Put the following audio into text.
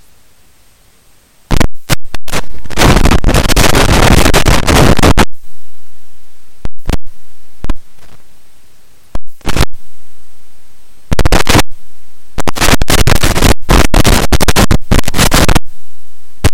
(no speech)